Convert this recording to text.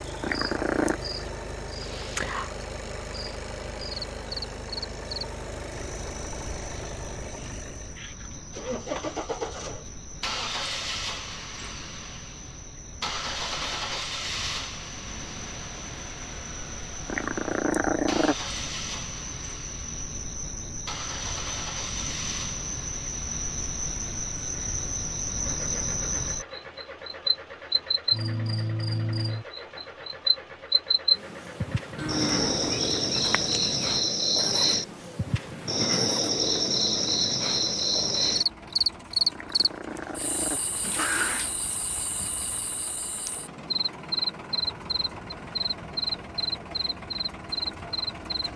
(no speech)